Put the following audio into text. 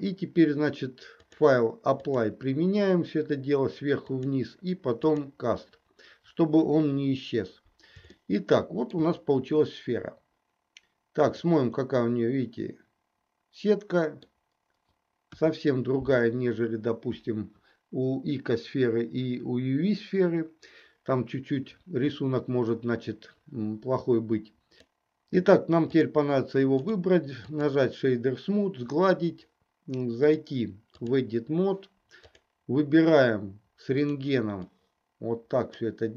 И теперь, значит, файл apply применяем все это дело сверху вниз и потом cast, чтобы он не исчез. Итак, вот у нас получилась сфера. Так, смотрим, какая у нее, видите, сетка. Совсем другая, нежели, допустим, у икосферы и у UV сферы. Там чуть-чуть рисунок может, значит, плохой быть. Итак, нам теперь понадобится его выбрать, нажать Shader Smooth, сгладить, зайти в Edit Mode, выбираем с рентгеном, вот так все это